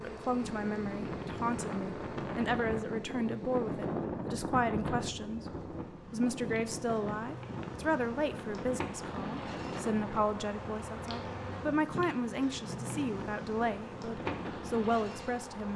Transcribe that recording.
It clung to my memory, it haunted me, and ever as it returned it bore with it the disquieting questions. Was Mr. Graves still alive? It's rather late for a business call, said an apologetic voice outside, but my client was anxious to see you without delay, but so well expressed to him